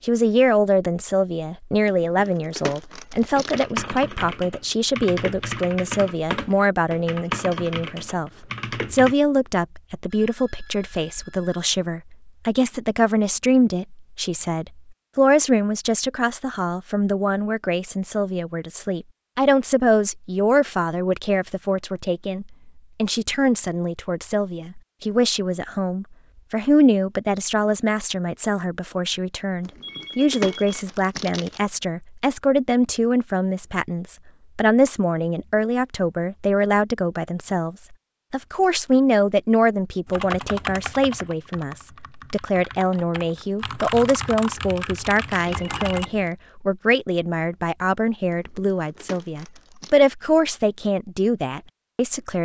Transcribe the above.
He was a year older than Sylvia, nearly 11 years old, and felt that it was quite proper that she should be able to explain to Sylvia more about her name than Sylvia knew herself. Sylvia looked up at the beautiful pictured face with a little shiver. "I guess that the governess dreamed it," she said. Flora's room was just across the hall from the one where Grace and Sylvia were to sleep. "I don't suppose your father would care if the forts were taken?" And she turned suddenly toward Sylvia. He wished she was at home, for who knew but that Estralla's master might sell her before she returned. Usually Grace's black mammy, Esther, escorted them to and from Miss Patten's, but on this morning in early October they were allowed to go by themselves. "Of course we know that Northern people want to take our slaves away from us," declared Eleanor Mayhew, the oldest girl in school whose dark eyes and curling hair were greatly admired by auburn-haired, blue-eyed Sylvia. "But of course they can't do that," Grace declared